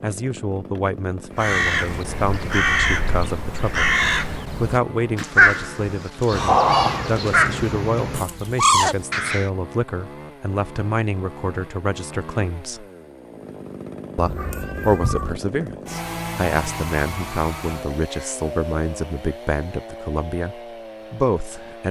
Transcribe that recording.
As usual, the white men's firewater was found to be the chief cause of the trouble. Without waiting for legislative authority, Douglas issued a royal proclamation against the sale of liquor and left a mining recorder to register claims. Luck, or was it perseverance? I asked the man who found one of the richest silver mines in the Big Bend of the Columbia. Both,